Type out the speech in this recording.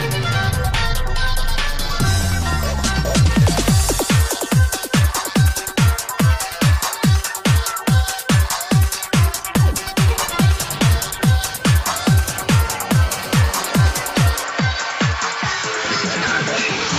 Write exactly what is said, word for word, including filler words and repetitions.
(no speech)